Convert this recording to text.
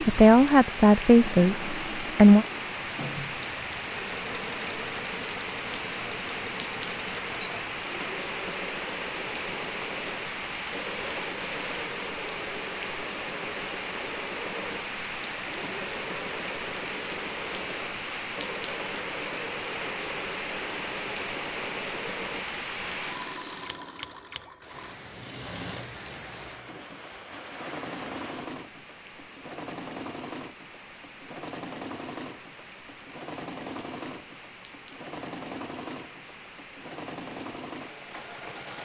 but they all had sad faces, and one